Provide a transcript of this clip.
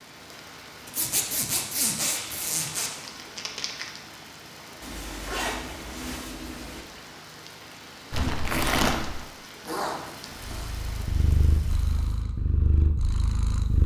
(no speech)